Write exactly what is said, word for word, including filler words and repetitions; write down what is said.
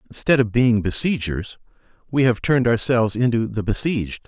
Instead of being besiegers, we have turned ourselves into the besieged.